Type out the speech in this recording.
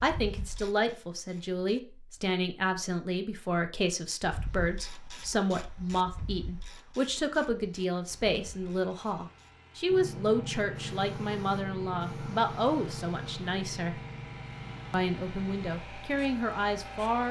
"I think it's delightful," said Julie, standing absently before a case of stuffed birds, somewhat moth-eaten, which took up a good deal of space in the little hall. "She was low church, like my mother-in-law, but oh, so much nicer." By an open window, carrying her eyes far